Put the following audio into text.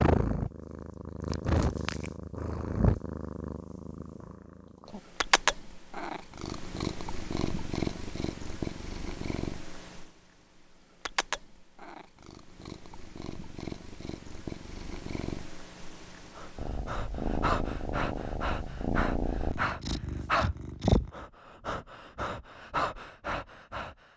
(no speech)